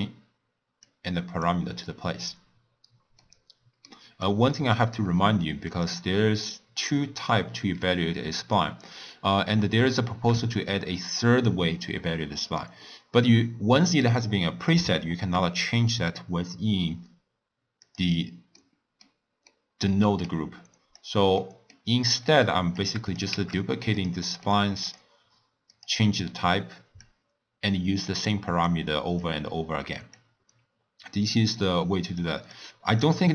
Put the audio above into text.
and the parameter to the place. One thing I have to remind you, because there's two types to evaluate a spline, and there is a proposal to add a third way to evaluate the spline. But once it has been a preset, you cannot change that within the node group. So instead, I'm basically just duplicating the splines, change the type, and use the same parameter over and over again. This is the way to do that. I don't think